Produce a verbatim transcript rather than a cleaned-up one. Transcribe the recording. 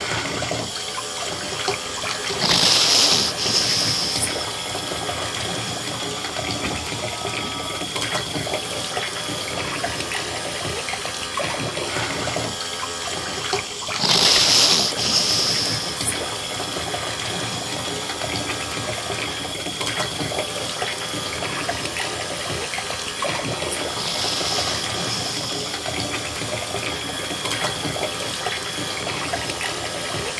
(no speech)